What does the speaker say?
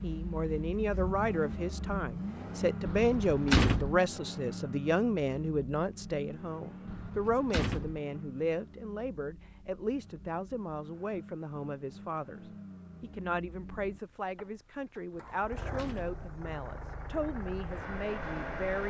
He, more than any other writer of his time, set to banjo music the restlessness of the young man who would not stay at home, the romance of the man who lived and labored at least 1,000 miles away from the home of his fathers. He cannot even praise the flag of his country without a shrill note of malice. Told me has made me very